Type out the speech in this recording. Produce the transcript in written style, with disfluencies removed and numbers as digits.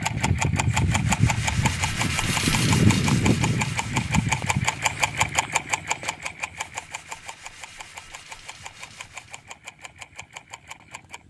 (no speech)